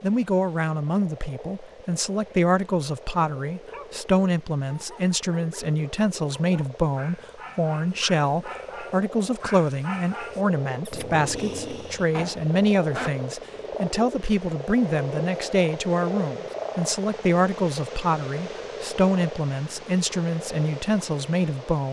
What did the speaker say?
Then we go around among the people and select the articles of pottery, stone implements, instruments, and utensils made of bone, horn, shell, articles of clothing and ornament, baskets, trays, and many other things, and tell the people to bring them the next day to our room. And select the articles of pottery, stone implements, instruments, and utensils made of bone,